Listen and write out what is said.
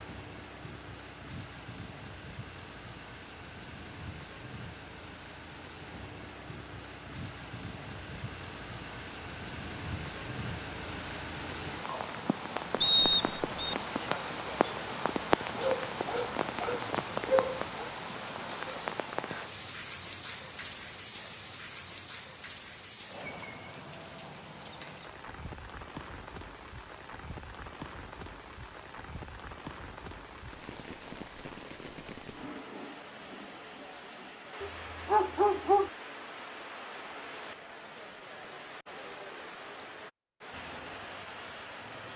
(no speech)